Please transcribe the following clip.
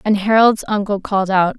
and Harold's uncle called out,